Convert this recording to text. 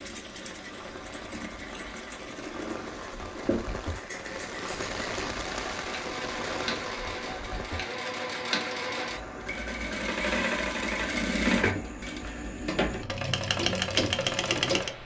(no speech)